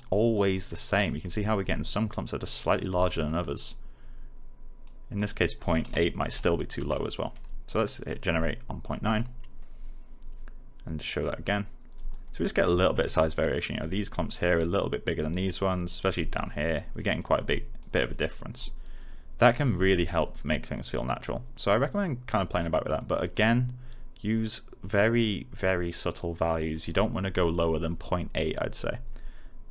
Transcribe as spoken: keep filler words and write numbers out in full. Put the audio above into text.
always the same. You can see how we're getting some clumps that are slightly larger than others. In this case, zero point eight might still be too low as well. So let's hit generate on zero point nine and show that again. So we just get a little bit of size variation. You know, these clumps here are a little bit bigger than these ones, especially down here. We're getting quite a big bit of a difference. That can really help make things feel natural. So I recommend kind of playing about with that. But again, use very, very subtle values. You don't want to go lower than zero point eight, I'd say.